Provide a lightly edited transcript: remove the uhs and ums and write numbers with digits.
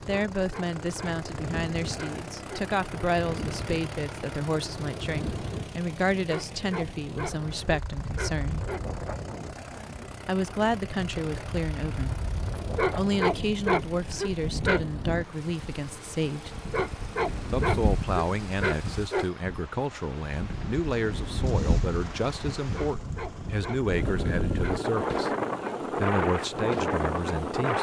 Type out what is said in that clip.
There both men dismounted behind their steeds, took off the bridles and spade bits that their horses might drink, and regarded us tenderfeet with some respect and concern. I was glad the country was clear and open. Only an occasional dwarf cedar stood in dark relief against the sage. Subsoil plowing and access to agricultural land, new layers of soil that are just as important as new acres added to the surface. Then there were stage drivers and team